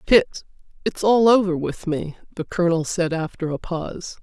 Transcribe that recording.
"Kit, it's all over with me," the colonel said after a pause.